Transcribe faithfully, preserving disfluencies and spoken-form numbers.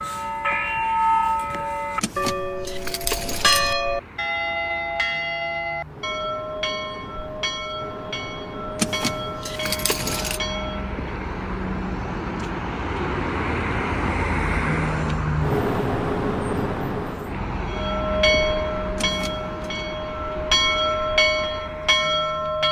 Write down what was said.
(no speech)